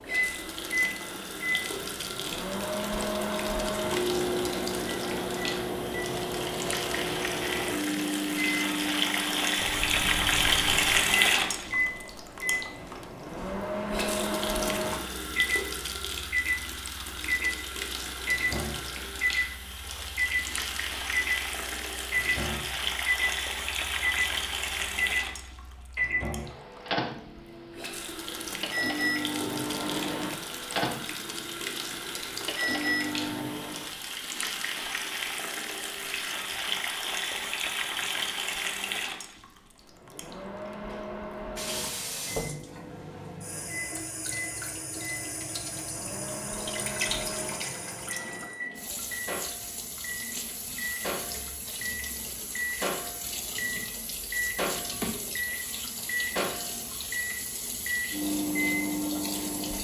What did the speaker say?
(no speech)